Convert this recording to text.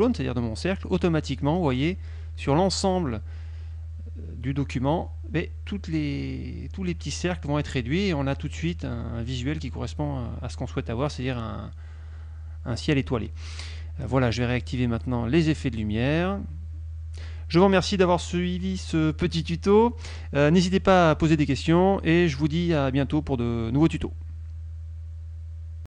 c'est-à-dire de mon cercle, automatiquement, vous voyez, sur l'ensemble du document, tous les petits cercles vont être réduits et on a tout de suite un visuel qui correspond à ce qu'on souhaite avoir, c'est-à-dire un ciel étoilé. Voilà, je vais réactiver maintenant les effets de lumière. Je vous remercie d'avoir suivi ce petit tuto. N'hésitez pas à poser des questions et je vous dis à bientôt pour de nouveaux tutos.